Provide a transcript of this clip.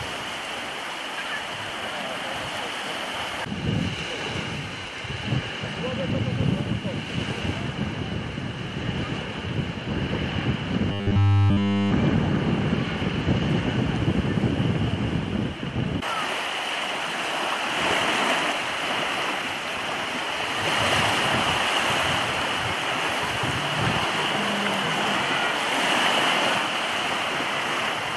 (no speech)